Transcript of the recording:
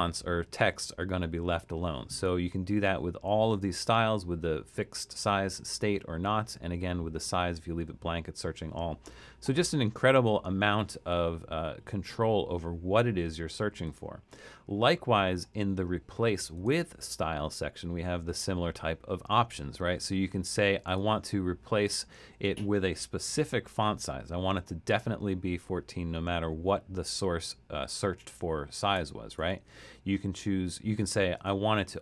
or text are going to be left alone. So you can do that with all of these styles, with the fixed size state or not, and again with the size if you leave it blank, it's searching all. So just an incredible amount of control over what it is you're searching for. Likewise, in the replace with style section, we have the similar type of options, right? So you can say, I want to replace it with a specific font size. I want it to definitely be 14 no matter what the source searched for size was, right? You can choose, you can say, I want it to